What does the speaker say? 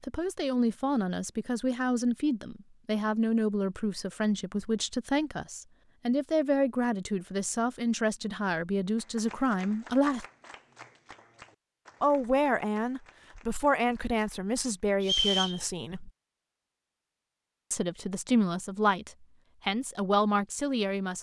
Suppose they only fawn on us because we house and feed them. They have no nobler proofs of friendship with which to thank us. And if their very gratitude for this self-interested hire be adduced as a crime, alas! Oh, where, Anne? Before Anne could answer, Mrs. Barry appeared on the scene. Sensitive to the stimulus of light. Hence, a well-marked ciliary muscle